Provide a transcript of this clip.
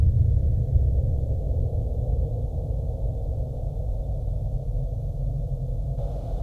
(no speech)